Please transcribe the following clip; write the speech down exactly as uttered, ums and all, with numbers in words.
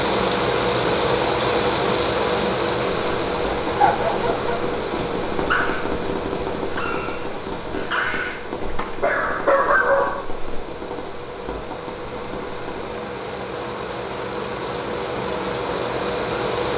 (no speech)